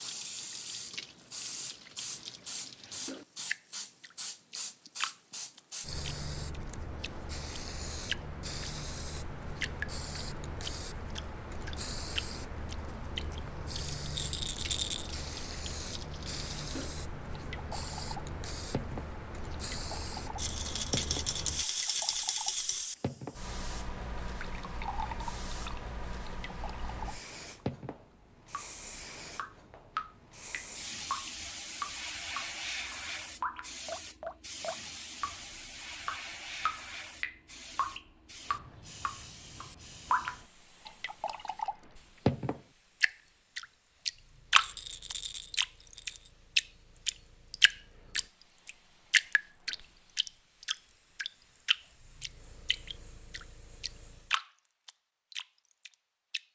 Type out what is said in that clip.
(no speech)